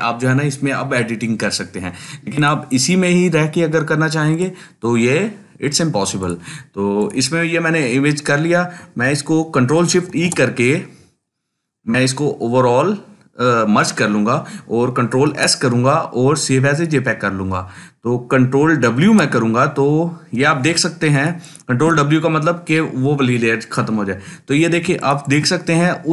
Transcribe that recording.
आप जो है ना इसमें अब एडिटिंग कर सकते हैं। लेकिन आप इसी में ही रह के अगर करना चाहेंगे तो ये इट्स इम्पॉसिबल। तो इसमें ये मैंने इमेज कर लिया, मैं इसको Ctrl+Shift+E करके मैं इसको ओवरऑल मर्ज कर लूँगा और Ctrl+S करूँगा और सेव एज ए JPEG कर लूँगा। तो Ctrl+W मैं करूँगा तो ये आप देख सकते हैं, Ctrl+W का मतलब कि वो वाली लेयर ख़त्म हो जाए। तो ये देखिए आप देख सकते हैं